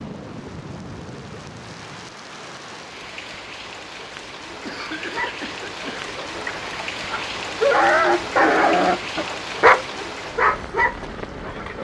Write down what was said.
(no speech)